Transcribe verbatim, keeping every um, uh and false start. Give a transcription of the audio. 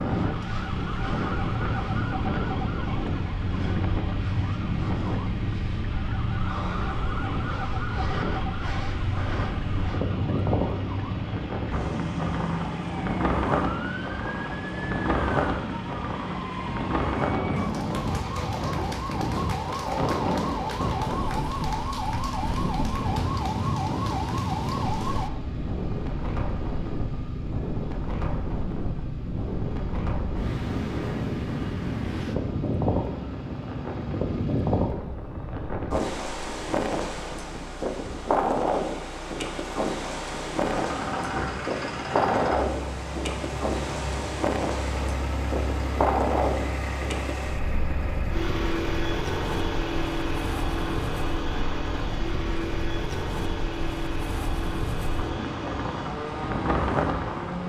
(no speech)